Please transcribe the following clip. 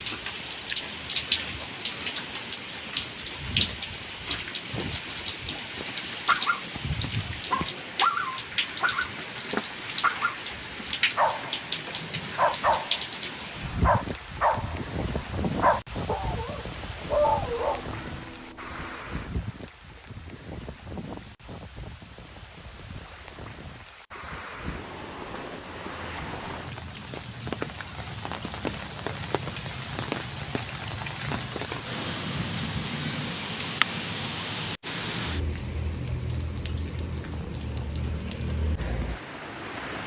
(no speech)